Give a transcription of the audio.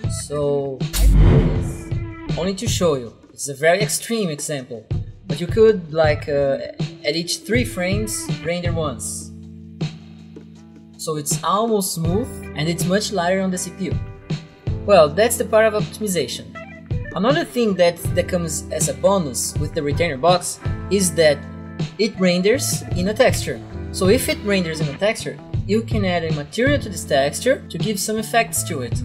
So only to show you, it's a very extreme example, but you could like at each 3 frames render once. So it's almost smooth and it's much lighter on the CPU. Well, that's the part of optimization. Another thing that comes as a bonus with the retainer box is that it renders in a texture. So if it renders in a texture, you can add a material to this texture to give some effects to it.